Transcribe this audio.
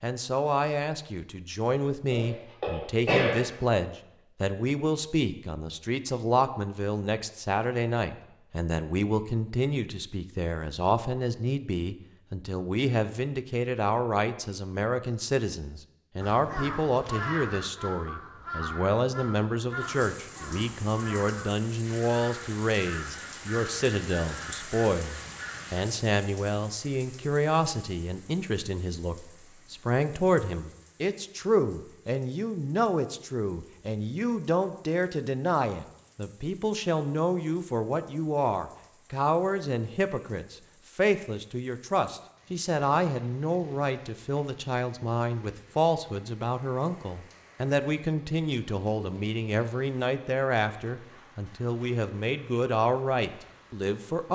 And so I ask you to join with me in taking this pledge that we will speak on the streets of Lockmanville next Saturday night, and that we will continue to speak there as often as need be until we have vindicated our rights as American citizens. And our people ought to hear this story, as well as the members of the church. We come your dungeon walls to raise, your citadel to spoil. And Samuel, seeing curiosity and interest in his look, sprang toward him. It's true, and you know it's true, and you don't dare to deny it. The people shall know you for what you are, cowards and hypocrites, faithless to your trust. She said I had no right to fill the child's mind with falsehoods about her uncle, and that we continue to hold a meeting every night thereafter until we have made good our right. Live for